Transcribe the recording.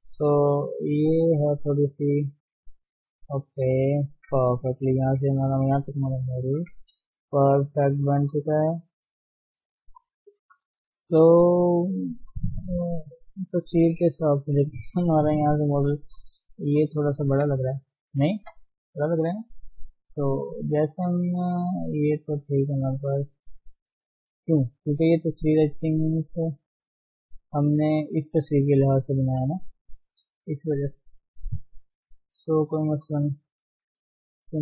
तो ये है थोड़ी सी ओके परफेक्टली यहाँ से यहाँ तक मेरी परफेक्ट बन चुका है। सो तस्वीर के हिसाब से हमारा यहाँ से मॉडल ये थोड़ा सा बड़ा लग रहा है, नहीं बड़ा लग रहा है ना। सो जैसे हम ये तो ठीक है हमारे पास, क्योंकि ये तस्वीर आई थिंक हमने इस तस्वीर के लिहाज से बनाया ना, इस वजह से। सो कोई मसला नहीं।